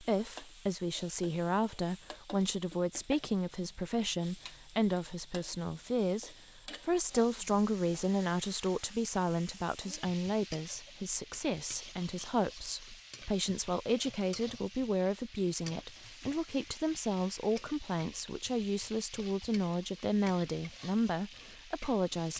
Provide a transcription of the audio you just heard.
If, as we shall see hereafter, one should avoid speaking of his profession and of his personal affairs, for a still stronger reason an artist ought to be silent about his own labours, his success, and his hopes. Patients well educated will beware of abusing it, and will keep to themselves all complaints which are useless towards a knowledge of their malady. 2. Apologize